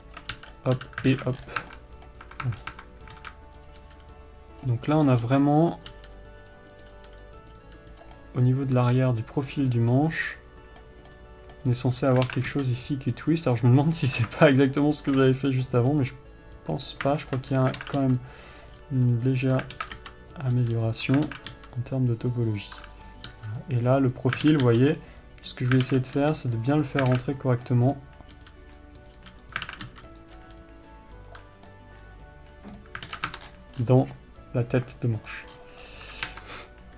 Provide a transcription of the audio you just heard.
Hop et hop. Donc là on a vraiment au niveau de l'arrière du profil du manche, on est censé avoir quelque chose ici qui twist. Alors je me demande si c'est pas exactement ce que vous avez fait juste avant, mais je pense pas. Je crois qu'il y a quand même une légère amélioration en termes de topologie. Et là le profil, vous voyez, ce que je vais essayer de faire, c'est de bien le faire rentrer correctement. Dans la tête de manche.